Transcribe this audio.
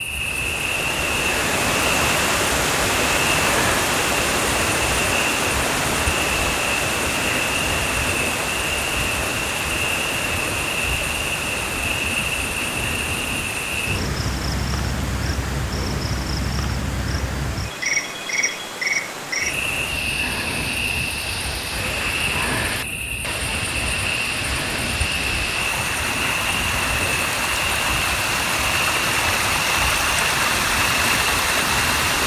(no speech)